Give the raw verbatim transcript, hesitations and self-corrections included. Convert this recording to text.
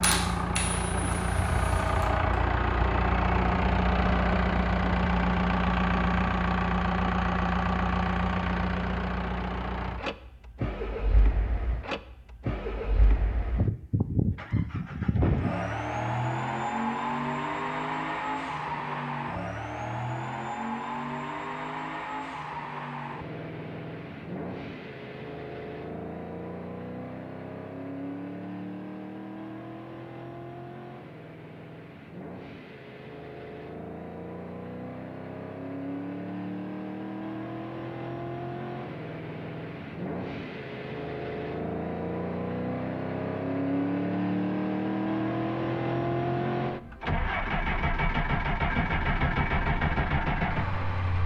(no speech)